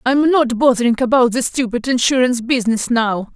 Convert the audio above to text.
I'm not bothering about the stupid insurance business now.